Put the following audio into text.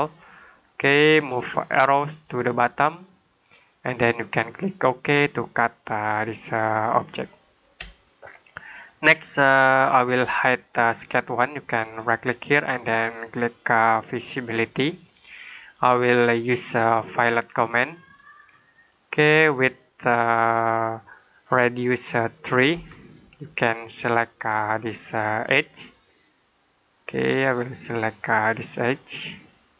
Okay, move arrows to the bottom, and then you can click OK to cut this object. Next, I will hide sketch 1. You can right click here and then click visibility. I will use violet command. Okay, with radius 3, you can select this edge. Okay, I will select this edge.